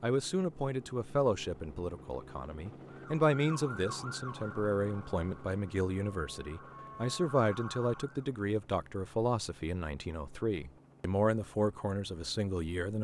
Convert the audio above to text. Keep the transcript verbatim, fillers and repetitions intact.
I was soon appointed to a fellowship in political economy, and by means of this and some temporary employment by McGill University, I survived until I took the degree of Doctor of Philosophy in nineteen oh three. More in the four corners of a single year than